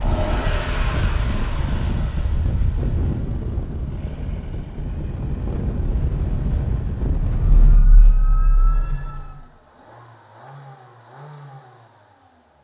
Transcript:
(no speech)